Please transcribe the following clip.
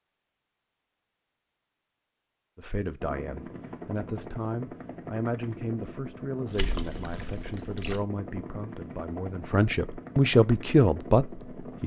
The fate of Diane, and at this time, I imagine came the first realization that my affection for the girl might be prompted by more than friendship. We shall be killed, but